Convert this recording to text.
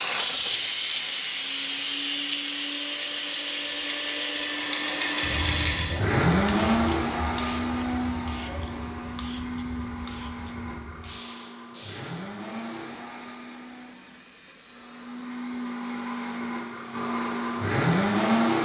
(no speech)